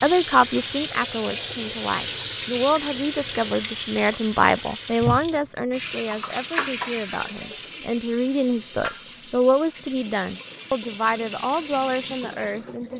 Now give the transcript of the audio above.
Other copies soon afterwards came to light. The world had rediscovered the Samaritan Bible. They longed as earnestly as ever to hear about him, and to read in his books. But what was to be done? The Lord divided all dwellers on the earth into